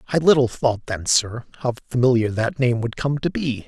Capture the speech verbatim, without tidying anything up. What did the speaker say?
I little thought then, sir, how familiar that name would come to be.